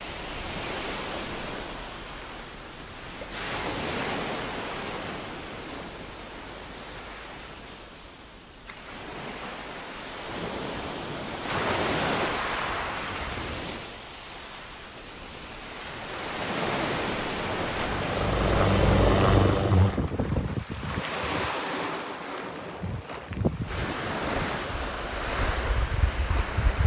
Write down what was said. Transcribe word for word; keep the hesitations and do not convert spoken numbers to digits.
(no speech)